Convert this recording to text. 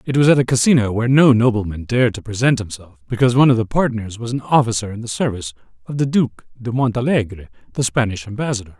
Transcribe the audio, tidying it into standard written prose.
It was at a casino where no nobleman dared to present himself, because one of the partners was an officer in the service of the Duke de Montalegre, the Spanish ambassador.